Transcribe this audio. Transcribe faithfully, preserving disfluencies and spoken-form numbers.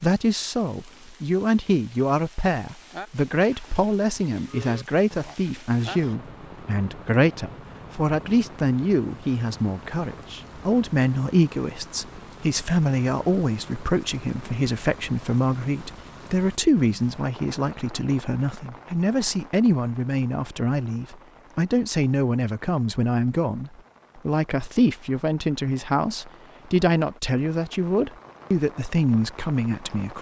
That is so. You and he, you are a pair. The great Paul Lessingham is as great a thief as you, and greater, for at least than you he has more courage. Old men are egoists. His family are always reproaching him for his affection for Marguerite. There are two reasons why he is likely to leave her nothing. I never see anyone remain after I leave. I don't say no one ever comes when I am gone. Like a thief you went into his house? Did I not tell you that you would? I knew that the things coming at me